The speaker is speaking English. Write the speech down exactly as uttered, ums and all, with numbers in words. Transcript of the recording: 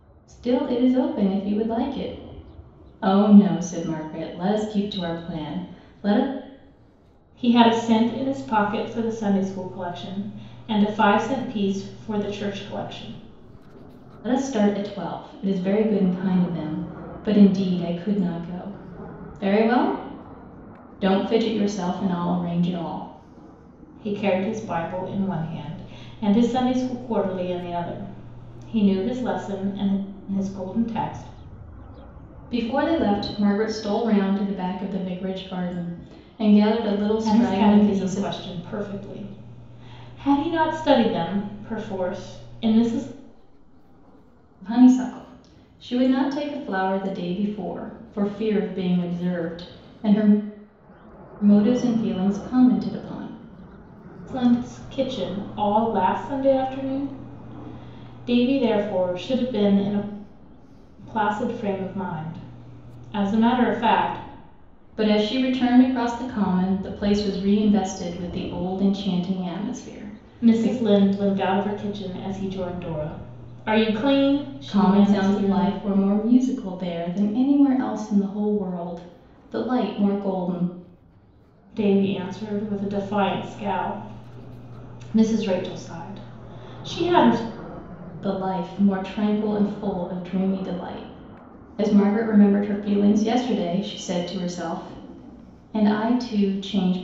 Still, it is open if you would like it." "Oh no," said Margaret, "let us keep to our plan. Let us..." He had a cent in his pocket for the Sunday school collection, and a five-cent piece for the church collection. "Let us start at twelve. It is very good and kind of them, but indeed I could not go." "Very well. Don't fidget yourself and I'll arrange it all." He carried his Bible in one hand and his Sunday school quarterly in the other. He knew his lesson and his golden text. Before they left, Margaret stole round to the back of the vicarage garden and gathered a little straggling piece of question perfectly. Had he not studied them, perforce, in Missus honeysuckle? She would not take a flower the day before, for fear of being observed, and her motives and feelings commented upon. Flint's kitchen all last Sunday afternoon? Davy, therefore, should have been in a placid frame of mind. As a matter of fact, but as she returned across the common, the place was reinvested with the old enchanting atmosphere. Missus Lynde limped out of her kitchen as he joined Dora. "Are you clean?" Common sounds of life were more musical there than anywhere else in the whole world, the light more golden. Davy answered with a defiant scowl. Missus Rachel sighed. She had her the life more tranquil and full of dreamy delight. As Margaret remembered her feelings yesterday, she said to herself, "And I too change